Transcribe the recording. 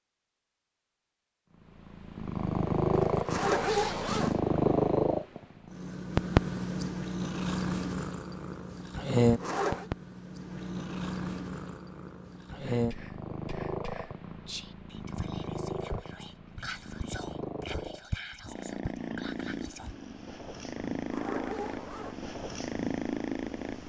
and and